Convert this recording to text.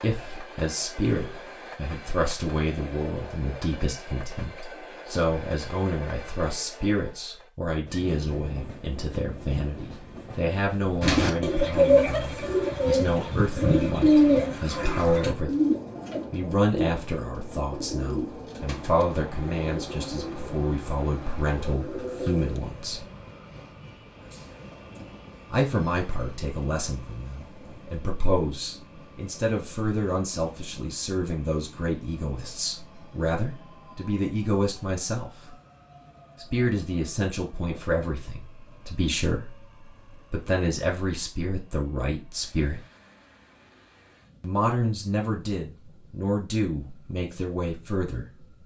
If, as spirit, I had thrust away the world in the deepest contempt, so, as owner, I thrust spirits or ideas away into their vanity. They have no longer any power over me, as no earthly might has power over them. We run after our thoughts now, and follow their commands just as before we followed parental, human ones. I, for my part, take a lesson from them, and propose, instead of further unselfishly serving those great egoists, rather to be the egoist myself. Spirit is the essential point for everything, to be sure. But then is every spirit the right spirit? Moderns never did, nor do, make their way further